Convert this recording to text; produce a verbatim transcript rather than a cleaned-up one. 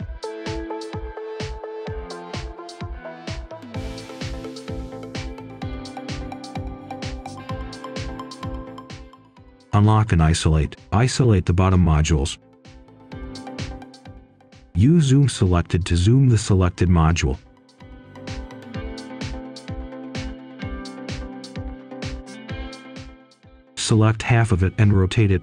Unlock and isolate. Isolate the bottom modules. Use Zoom Selected to zoom the selected module. Select half of it and rotate it.